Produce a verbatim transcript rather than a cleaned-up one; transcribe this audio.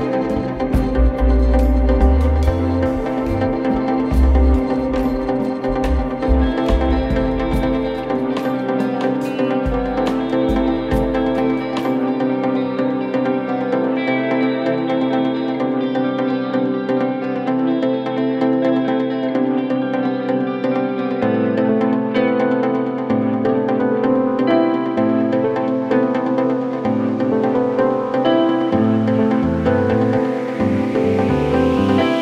(no speech)